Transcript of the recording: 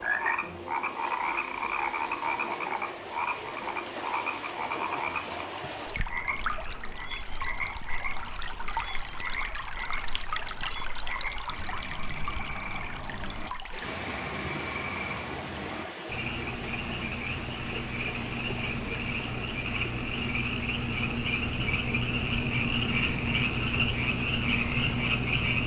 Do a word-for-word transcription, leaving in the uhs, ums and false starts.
(no speech)